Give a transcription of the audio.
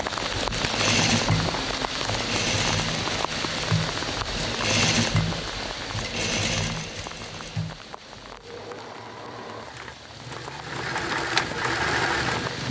(no speech)